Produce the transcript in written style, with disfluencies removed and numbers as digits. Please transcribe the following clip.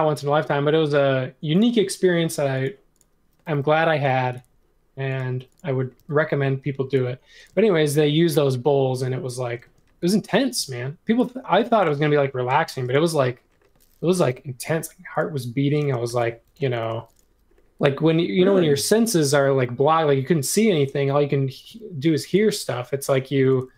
once in a lifetime, but it was a unique experience that I'm glad I had, and I would recommend people do it. But anyways, they used those bowls, and it was intense, man. I thought it was gonna be like relaxing, but it was like intense. Like, my heart was beating. I was like, you know, like when when your senses are like blocked, like you couldn't see anything, all you can do is hear stuff. It's like you